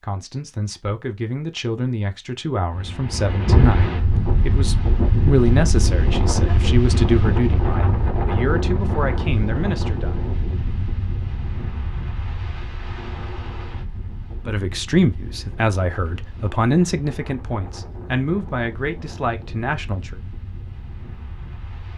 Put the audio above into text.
Constance then spoke of giving the children the extra 2 hours from 7 to 9. It was really necessary, she said, if she was to do her duty by them. A year or two before I came, their minister died. But of extreme views, as I heard, upon insignificant points, and moved by a great dislike to national truth.